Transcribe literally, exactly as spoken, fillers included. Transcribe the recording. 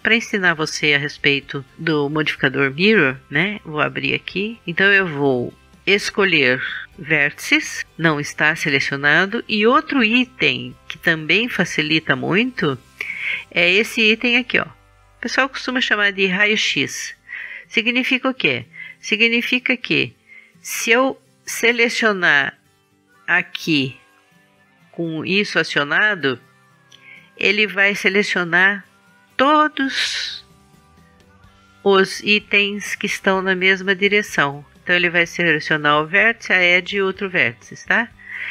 Para ensinar você a respeito do modificador Mirror, né? Vou abrir aqui. Então eu vou escolher vértices, não está selecionado. E outro item que também facilita muito é esse item aqui, ó. O pessoal costuma chamar de raio-x. Significa o quê? Significa que se eu selecionar aqui com isso acionado, ele vai selecionar todos os itens que estão na mesma direção. Então ele vai selecionar o vértice, a edge e outro vértice, tá?